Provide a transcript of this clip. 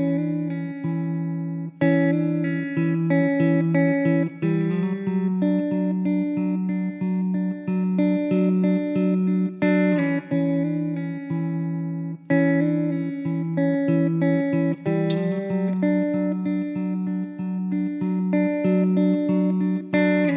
(no speech)